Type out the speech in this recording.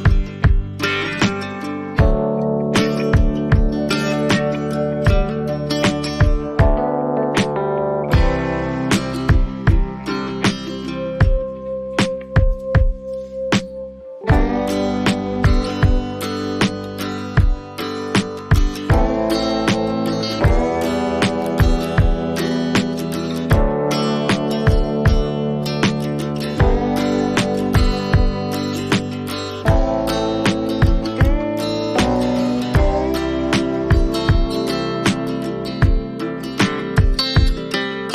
(no speech)